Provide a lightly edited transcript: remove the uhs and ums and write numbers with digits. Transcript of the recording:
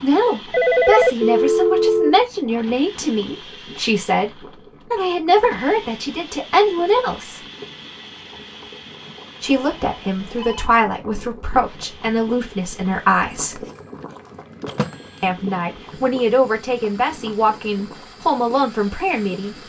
"No, Bessie never so much as mentioned your name to me," she said, "and I had never heard that she did to anyone else." She looked at him through the twilight with reproach and aloofness in her eyes. Camp night, when he had overtaken Bessie walking home alone from prayer meeting,